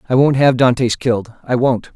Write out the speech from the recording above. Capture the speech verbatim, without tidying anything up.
I won't have Dantes killed. I won't.